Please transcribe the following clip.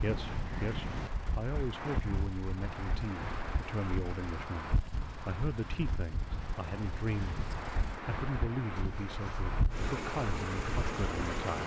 Yes, yes. I always heard you when you were making tea, returned the old Englishman. I heard the tea things. I hadn't dreamed. I couldn't believe you would be so good, so kind and trustworthy at the time.